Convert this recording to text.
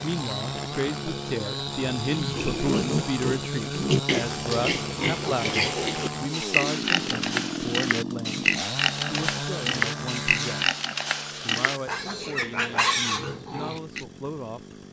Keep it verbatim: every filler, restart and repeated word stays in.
Meanwhile, Trace would stare at the unhinged chauffeur's speedy retreat, as brusque, half laughing, we massaged and tended poor Ned Land, who was swaying like one possessed. Tomorrow at two forty in the afternoon the Nautilus will float off